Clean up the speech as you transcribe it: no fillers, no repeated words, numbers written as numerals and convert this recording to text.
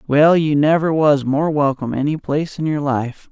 Well, you never was more welcome any place in your life.